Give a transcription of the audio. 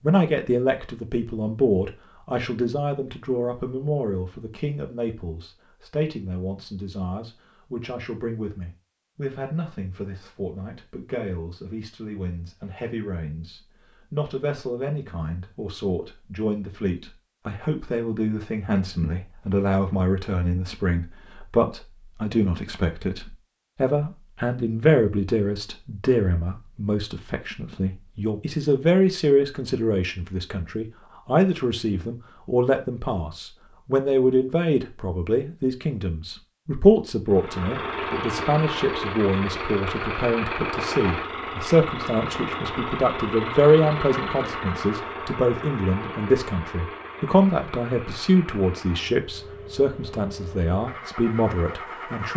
When I get the elect of the people on board, I shall desire them to draw up a memorial for the King of Naples, stating their wants and desires, which I shall bring with me. We have had nothing for this fortnight but gales of easterly winds and heavy rains. Not a vessel of any kind or sort joined the fleet. I hope they will do the thing handsomely, and allow of my return in the spring, but I do not expect it. Ever and invariably, dearest, dear Emma, most affectionately, your. It is a very serious consideration for this country, either to receive them or let them pass, when they would invade, probably, these kingdoms. Reports are brought to me that the Spanish ships of war in this port are preparing to put to sea, a circumstance which must be productive of very unpleasant consequences to both England and this country. The conduct I have pursued towards these ships, circumstanced as they are, has been moderate, and